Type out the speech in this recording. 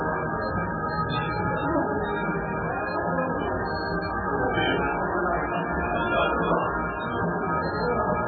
(no speech)